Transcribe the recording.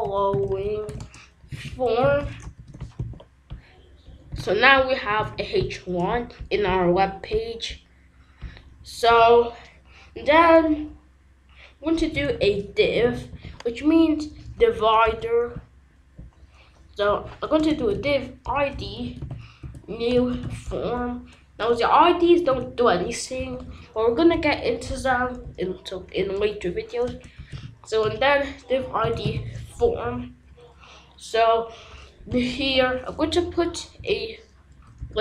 following form. So now we have a H1 in our web page. So then we want to do a div, which means divider. So I'm going to do a div ID new form. Now the IDs don't do anything, but we're gonna get into them in later videos. So and then div ID form. So here I'm going to put a